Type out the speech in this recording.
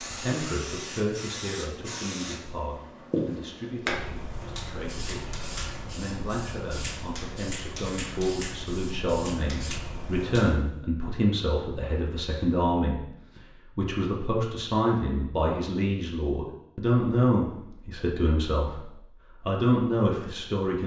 Temperate but Turkish hero took them in his pod and distributed them to trade. And then Blanchardel, on pretense of going forward to salute Charlemagne, returned and put himself at the head of the Second Army, which was the post assigned him by his liege lord. I don't know, he said to himself. I don't know if this story can